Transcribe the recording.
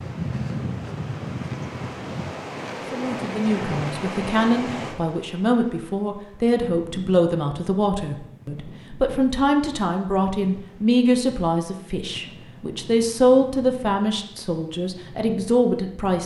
Saluted the newcomers with the cannon by which a moment before they had hoped to blow them out of the water, but from time to time brought in meagre supplies of fish, which they sold to the famished soldiers at exorbitant prices.